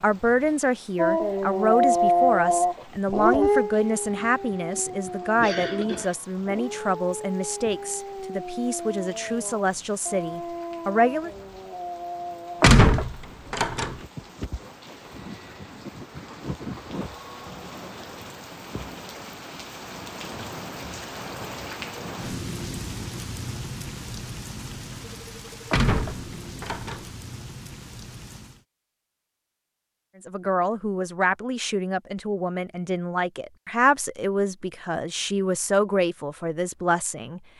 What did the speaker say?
Our burdens are here, our road is before us, and the longing for goodness and happiness is the guide that leads us through many troubles and mistakes to the peace which is a true celestial city. A regular... of a girl who was rapidly shooting up into a woman and didn't like it. Perhaps it was because she was so grateful for this blessing